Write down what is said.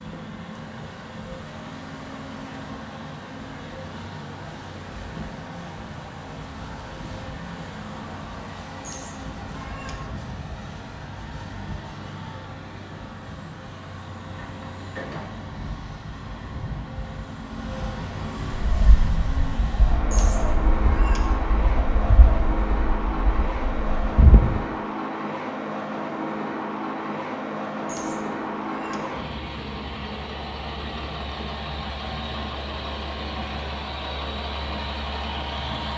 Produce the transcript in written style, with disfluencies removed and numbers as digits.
(no speech)